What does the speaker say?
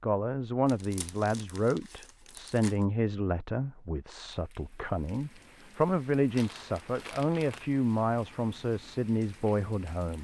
scholars, one of these lads wrote, sending his letter with subtle cunning from a village in Suffolk, only a few miles from Sir Sidney's boyhood home.